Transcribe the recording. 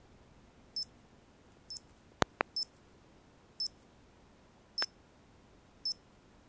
(no speech)